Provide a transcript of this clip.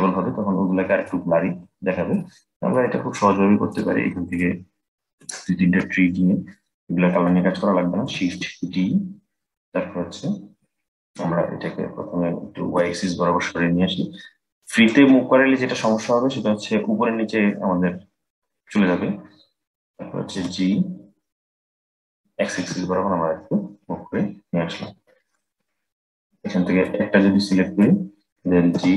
হবে তখন ওগুলোকে আরেকটু ব্লারি দেখাবে। আমরা এটা খুব সহজভাবে করতে পারি। এখান থেকে 2-3টা ট্রি নিয়ে এগুলো কালার নিয়ে কাজ করা লাগবে না, শিফট ডি, তারপর হচ্ছে আমরা এটাকে প্রথমে একটু ওয়াই অ্যাক্সিস বরাবর সরিয়ে নিয়ে আসি। ফ্রিতে মুভ করালে যেটা সমস্যা হবে সেটা হচ্ছে উপরে নিচে আমাদের চলে যাবে। তারপর হচ্ছে জি, এক্স অ্যাক্সিস বরাবর আমরা একটু মুভ করে নিয়ে আসলাম। এখান থেকে একটা যদি সিলেক্ট করি দেন জি